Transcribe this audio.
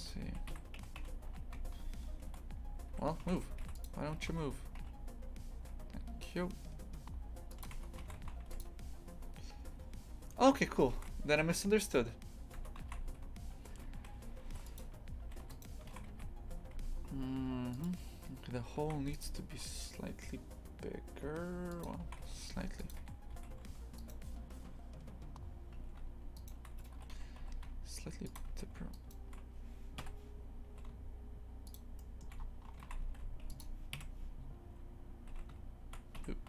Let's see. Well, move. Why don't you move? Thank you. Okay, cool. Then I misunderstood. Okay, the hole needs to be slightly bigger. Well, slightly. Slightly deeper.